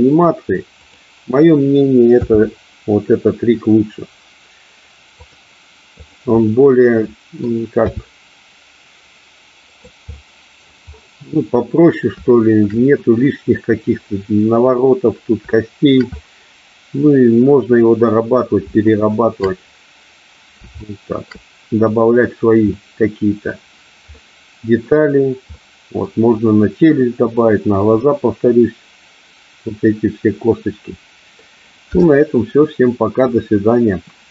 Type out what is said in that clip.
анимации. Мое мнение, это вот этот трик лучше. Он более как попроще, что ли. Нету лишних каких-то наворотов, тут костей. Ну и можно его дорабатывать, перерабатывать. Вот так. Добавлять свои какие-то детали. Вот можно на челюсть добавить, на глаза, повторюсь. Вот эти все косточки. Ну, на этом все. Всем пока, до свидания.